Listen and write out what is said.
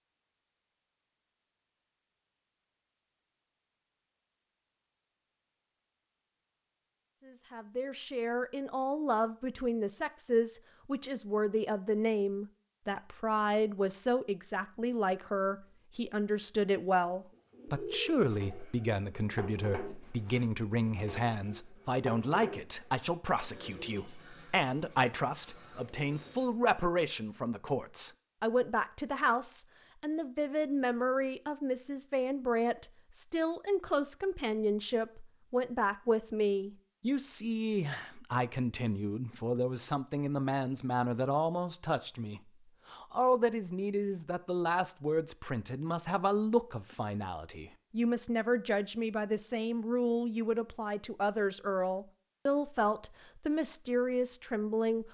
Have their share in all love between the sexes, which is worthy of the name. That pride was so exactly like her, he understood it well. "But surely," began the contributor, beginning to wring his hands. "I don't like it. I shall prosecute you. And, I trust, obtain full reparation from the courts." I went back to the house, and the vivid memory of Mrs. Van Brandt, still in close companionship, went back with me. "You see," I continued, for there was something in the man's manner that almost touched me, "all that is needed is that the last words printed must have a look of finality." "You must never judge me by the same rule you would apply to others, Earl." Still felt the mysterious trembling